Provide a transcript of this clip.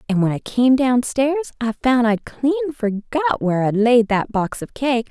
And when I came downstairs, I found I'd clean forgot where I'd laid that box of cake,